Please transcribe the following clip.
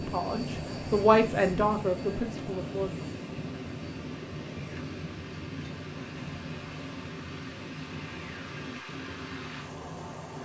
College, the wife and daughter of the principal of Bournemouth.